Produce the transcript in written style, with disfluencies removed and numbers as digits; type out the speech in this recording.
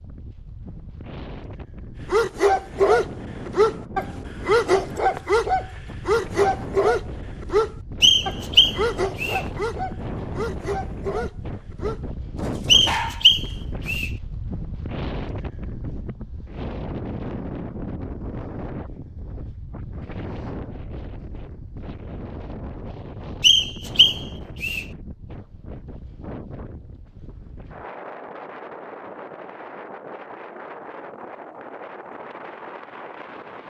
(no speech)